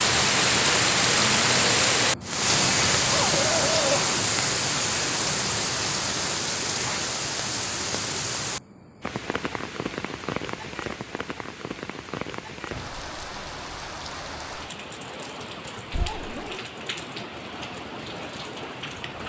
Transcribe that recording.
(no speech)